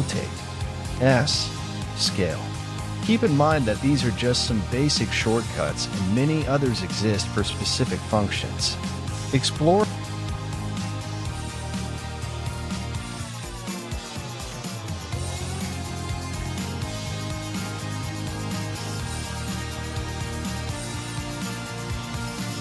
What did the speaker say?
take. S. Scale. Keep in mind that these are just some basic shortcuts and many others exist for specific functions. Explore.